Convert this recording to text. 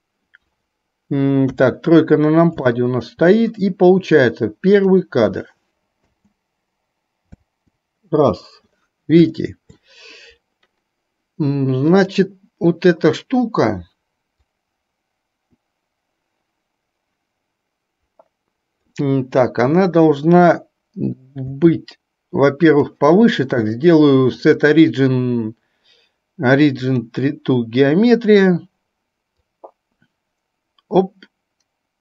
Так, тройка на нампаде у нас стоит. И получается первый кадр. Раз. Видите? Значит, вот эта штука. Так, она должна быть, во-первых, повыше. Так, сделаю set origin to геометрия. Оп.